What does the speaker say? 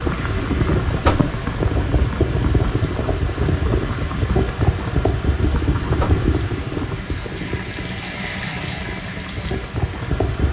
(no speech)